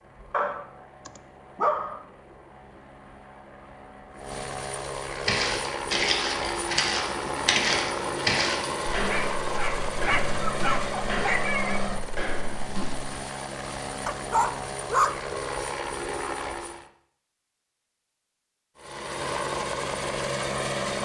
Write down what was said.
(no speech)